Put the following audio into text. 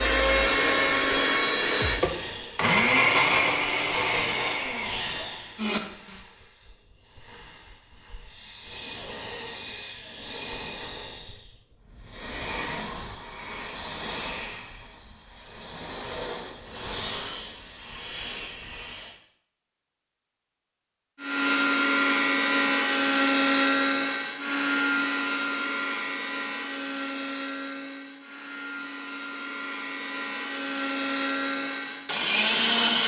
(no speech)